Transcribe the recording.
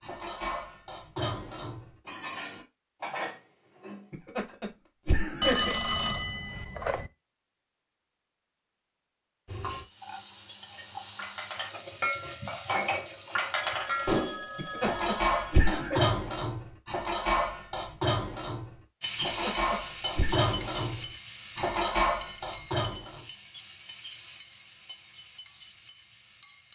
(no speech)